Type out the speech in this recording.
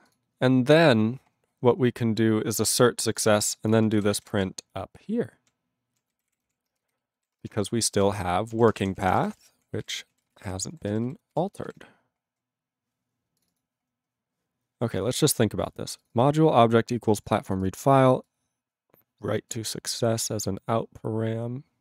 And then what we can do is assert success and then do this print up here. Because we still have working path, which hasn't been altered. Okay, let's just think about this. Module object equals platform read file, write to success as an out param.